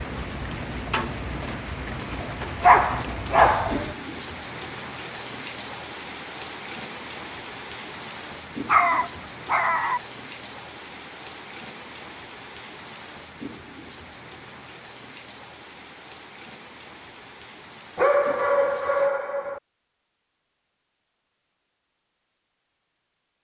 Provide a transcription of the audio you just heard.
(no speech)